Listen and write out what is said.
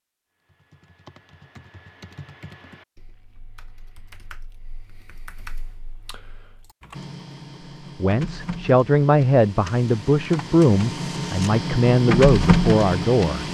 Whence, sheltering my head behind a bush of broom, I might command the road before our door.